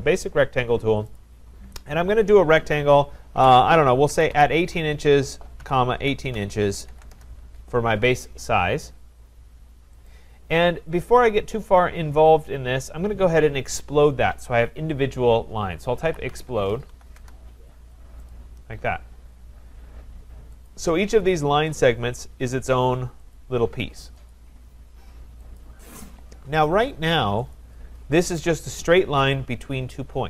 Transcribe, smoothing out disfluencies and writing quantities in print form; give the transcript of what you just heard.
basic rectangle tool, and I'm going to do a rectangle, I don't know, we'll say at 18 inches, comma 18 inches for my base size. And before I get too far involved in this, I'm going to go ahead and explode that so I have individual lines. So I'll type explode like that. So each of these line segments is its own little piece. Now right now, this is just a straight line between 2 points.